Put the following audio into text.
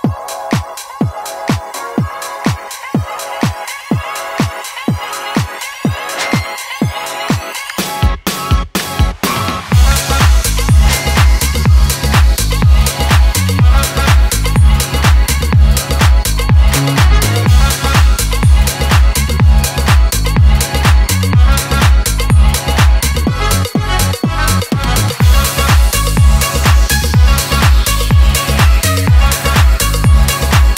(no speech)